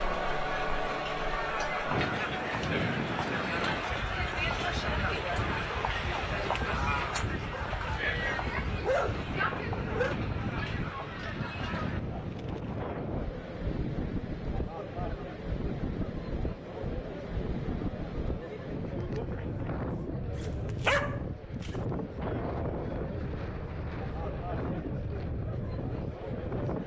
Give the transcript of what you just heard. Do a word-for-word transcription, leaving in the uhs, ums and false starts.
(no speech)